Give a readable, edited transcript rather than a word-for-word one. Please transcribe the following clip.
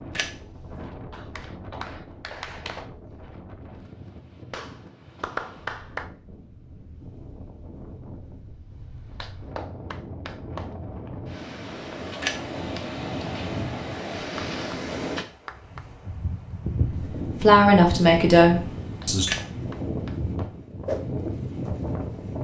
Flour enough to make a dough.